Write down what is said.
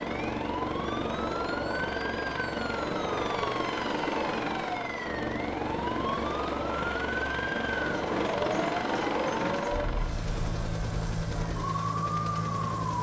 (no speech)